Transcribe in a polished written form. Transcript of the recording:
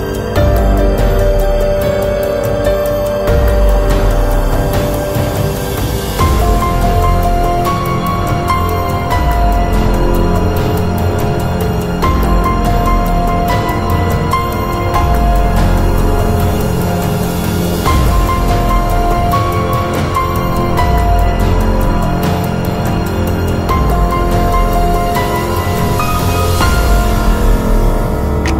(no speech)